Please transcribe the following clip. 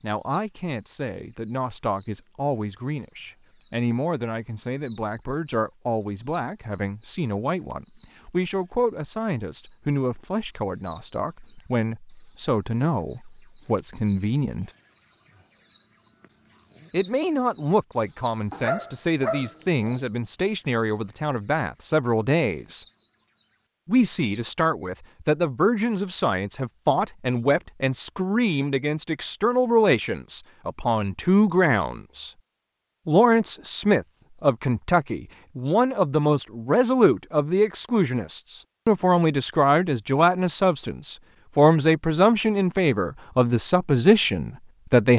Now I can't say that nostoc is always greenish, any more than I can say that blackbirds are always black, having seen a white one. We shall quote a scientist who knew a flesh-colored nostoc, when so to know was convenient. It may not look like common sense to say that these things had been stationary over the town of Bath several days. We see, to start with, that the virgins of science have fought and wept and screamed against external relations upon 2 grounds. Lawrence Smith of Kentucky, one of the most resolute of the exclusionists, uniformly described as gelatinous substance, forms a presumption in favor of the supposition that they